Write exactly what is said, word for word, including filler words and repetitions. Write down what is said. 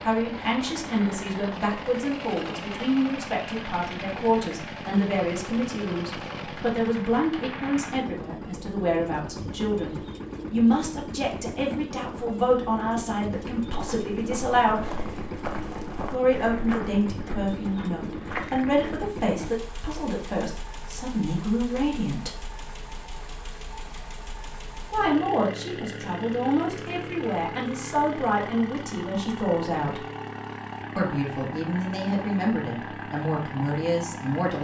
carrying anxious embassies went backwards and forwards between the respective party headquarters and the various committee rooms, but there was blank ignorance everywhere as to the whereabouts of the children. "You must object to every doubtful vote on our side that can possibly be disallowed." Florrie opened the dainty perfumed note and read it with a face that, puzzled at first, suddenly grew radiant. "My lord, she has travelled almost everywhere, and is so bright and witty when she thaws out." More beautiful even than they had remembered it, and more commodious and more delightful